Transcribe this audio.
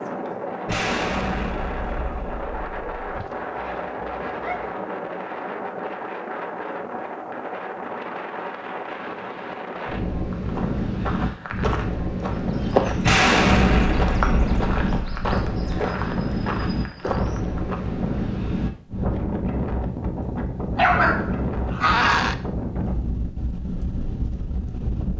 (no speech)